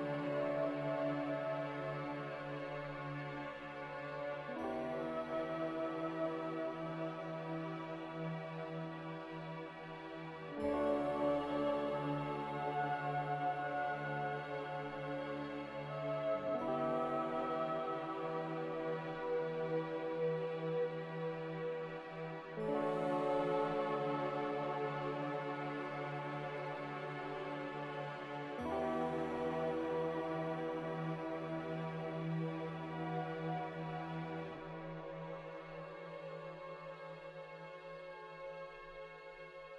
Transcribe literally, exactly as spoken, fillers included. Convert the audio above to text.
(no speech)